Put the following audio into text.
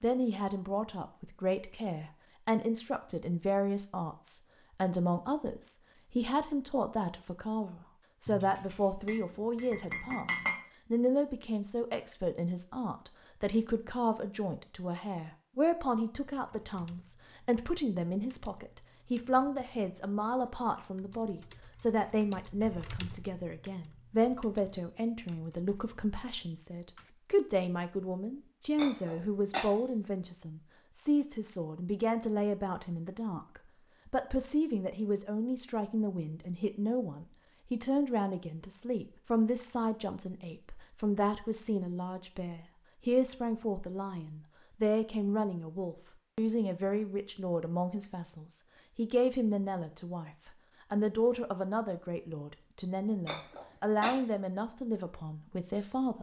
Then he had him brought up with great care, and instructed in various arts, and among others he had him taught that of a carver, so that before 3 or 4 years had passed, Nanillo became so expert in his art that he could carve a joint to a hair. Whereupon he took out the tongues, and putting them in his pocket, he flung the heads a mile apart from the body, so that they might never come together again. Then Corvetto, entering with a look of compassion, said, "Good day, my good woman." Cienzo, who was bold and venturesome, seized his sword and began to lay about him in the dark. But perceiving that he was only striking the wind and hit no one, he turned round again to sleep. From this side jumped an ape, from that was seen a large bear. Here sprang forth a lion, there came running a wolf. Choosing a very rich lord among his vassals, he gave him Nennella to wife, and the daughter of another great lord to Nanillo, allowing them enough to live upon with their father.